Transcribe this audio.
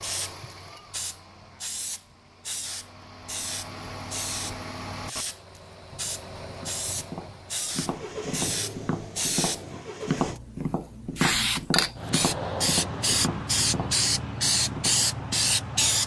(no speech)